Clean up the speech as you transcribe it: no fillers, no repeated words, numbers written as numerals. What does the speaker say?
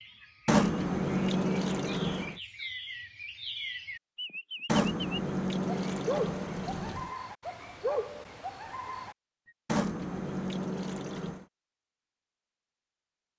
(no speech)